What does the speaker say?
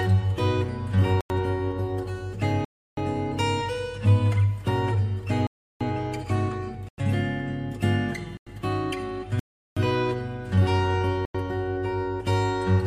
(no speech)